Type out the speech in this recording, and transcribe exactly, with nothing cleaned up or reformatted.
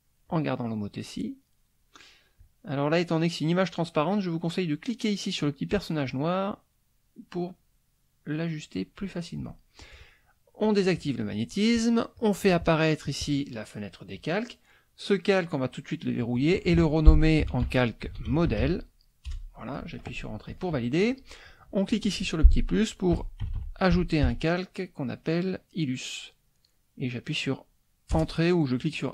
en gardant l'homothétie. Alors là, étant donné que c'est une image transparente, je vous conseille de cliquer ici sur le petit personnage noir pour l'ajuster plus facilement. On désactive le magnétisme, on fait apparaître ici la fenêtre des calques. Ce calque, on va tout de suite le verrouiller et le renommer en calque modèle. Voilà, j'appuie sur Entrée pour valider. On clique ici sur le petit plus pour ajouter un calque qu'on appelle Illus. Et j'appuie sur Entrée ou je clique sur